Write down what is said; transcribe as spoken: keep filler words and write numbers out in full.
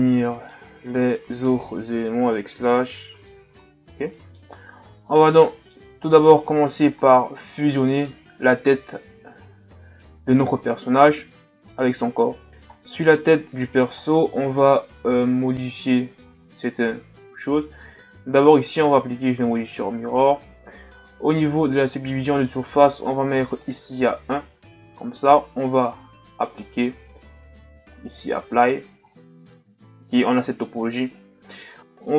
les autres éléments avec slash. Okay. On va donc tout d'abord commencer par fusionner la tête de notre personnage avec son corps. Sur la tête du perso, on va euh, modifier certaines choses. D'abord ici, on va appliquer une modifier mirror. Au niveau de la subdivision de surface, on va mettre ici à un. Comme ça, on va appliquer ici apply. Et on a cette topologie. On